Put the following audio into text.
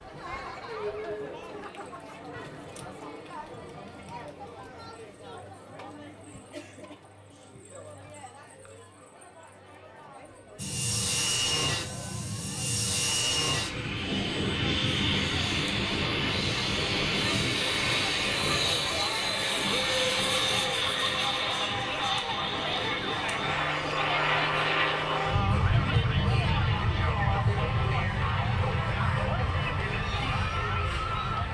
(no speech)